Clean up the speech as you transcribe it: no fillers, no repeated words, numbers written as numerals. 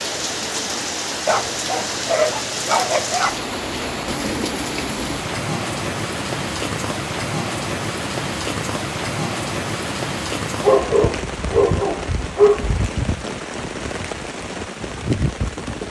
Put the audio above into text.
(no speech)